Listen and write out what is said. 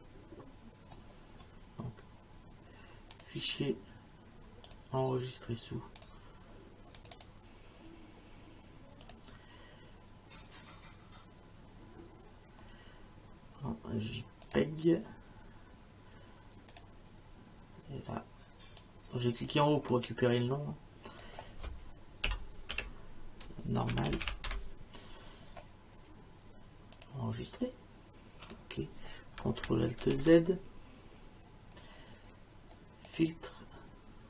Donc, fichier enregistré sous JPEG. Et là, j'ai cliqué en haut pour récupérer le nom. Normal. Enregistrer. Ok. CTRL ALT Z. Filtre.